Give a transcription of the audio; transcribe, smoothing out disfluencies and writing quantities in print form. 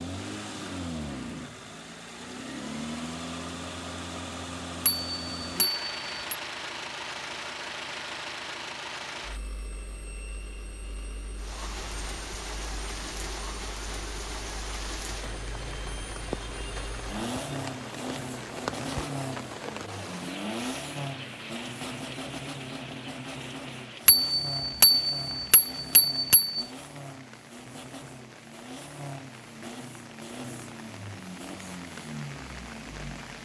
(no speech)